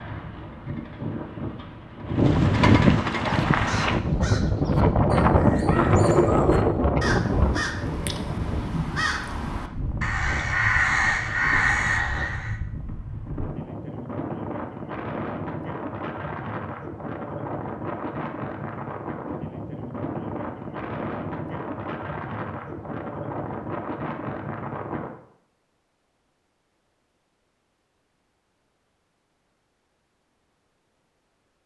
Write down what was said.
(no speech)